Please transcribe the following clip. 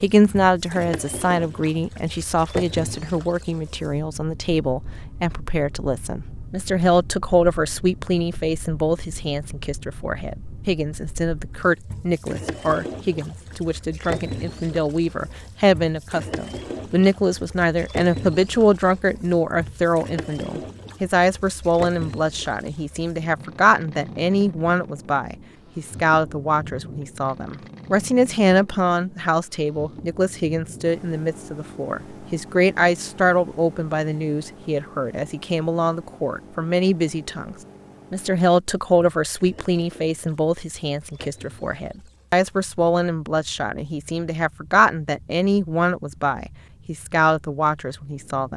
Higgins nodded to her as a sign of greeting, and she softly adjusted her working materials on the table and prepared to listen. Mr. Hill took hold of her sweet, pleading face in both his hands and kissed her forehead. Higgins, instead of the curt Nicholas, or Higgins, to which the drunken infidel Weaver had been accustomed. But Nicholas was neither an habitual drunkard nor a thorough infidel. His eyes were swollen and bloodshot, and he seemed to have forgotten that anyone was by. He scowled at the watchers when he saw them. Resting his hand upon the house table, Nicholas Higgins stood in the midst of the floor, his great eyes startled open by the news he had heard as he came along the court from many busy tongues. Mr. Hill took hold of her sweet, pleading face in both his hands and kissed her forehead. His eyes were swollen and bloodshot, and he seemed to have forgotten that anyone was by. He scowled at the watchers when he saw them.